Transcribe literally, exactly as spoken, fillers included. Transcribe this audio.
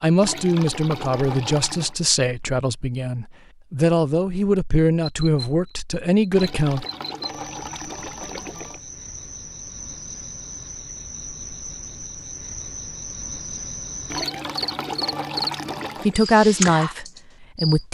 I must do Mister Micawber the justice to say, Traddles began, that although he would appear not to have worked to any good account, he took out his knife, and with